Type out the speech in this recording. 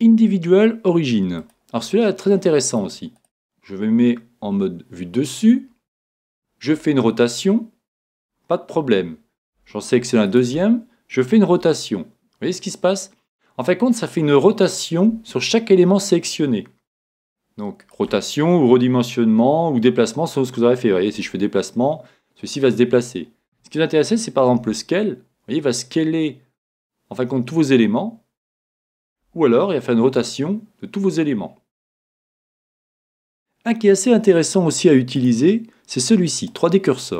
Individual Origin. Alors celui-là est très intéressant aussi. Je me mets en mode vue dessus. Je fais une rotation. Pas de problème. J'en sélectionne un deuxième. Je fais une rotation. Vous voyez ce qui se passe? En fin de compte, ça fait une rotation sur chaque élément sélectionné. Donc rotation ou redimensionnement ou déplacement selon ce que vous aurez fait. Vous voyez, si je fais déplacement, ceci va se déplacer. Ce qui va intéresser, c'est par exemple le scale. Vous voyez, il va scaler en fin de compte tous vos éléments. Ou alors, il va faire une rotation de tous vos éléments. Un qui est assez intéressant aussi à utiliser, c'est celui-ci, 3D Cursor.